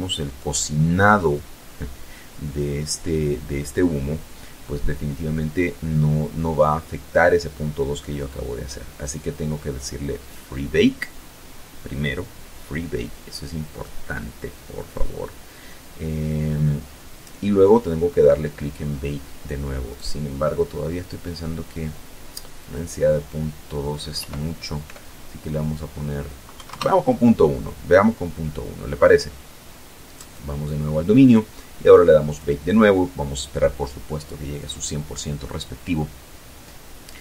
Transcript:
el cocinado de este humo, pues definitivamente no va a afectar ese punto 2 que yo acabo de hacer. Así que tengo que decirle free bake primero, free bake, eso es importante, por favor. Y luego tengo que darle clic en bake de nuevo. Sin embargo, todavía estoy pensando que la densidad de punto 2 es mucho, así que le vamos a poner, vamos con punto 1, veamos con punto 1, ¿le parece? Vamos de nuevo al dominio y ahora le damos bake de nuevo. Vamos a esperar, por supuesto, que llegue a su 100% respectivo.